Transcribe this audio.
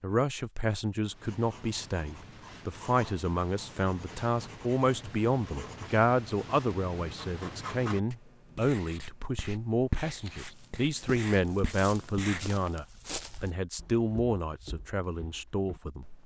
The rush of passengers could not be stayed. The fighters among us found the task almost beyond them. Guards or other railway servants came in only to push in more passengers. These 3 men were bound for Ljubljana and had still more nights of travel in store for them.